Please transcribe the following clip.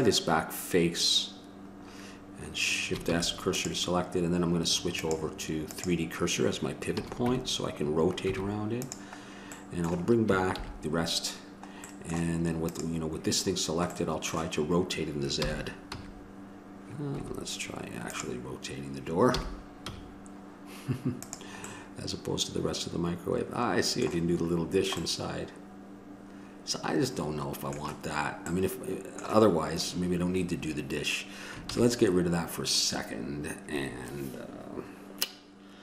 this back face and Shift S, cursor selected, and then I'm going to switch over to 3D cursor as my pivot point so I can rotate around it, and I'll bring back the rest, and then with this thing selected I'll try to rotate in the Z. Let's try actually rotating the door as opposed to the rest of the microwave. I see I didn't do the little dish inside. So I just don't know if I want that. I mean, if otherwise, maybe I don't need to do the dish. So let's get rid of that for a second. And